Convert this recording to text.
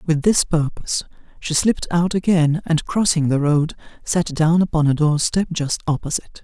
With this purpose, she slipped out again and, crossing the road, sat down upon a doorstep just opposite.